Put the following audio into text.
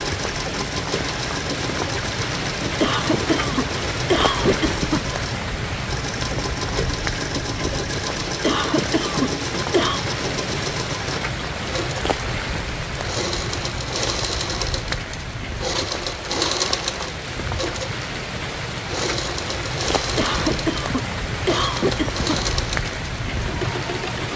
(no speech)